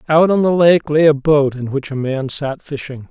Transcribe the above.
Out on the lake lay a boat in which a man sat fishing.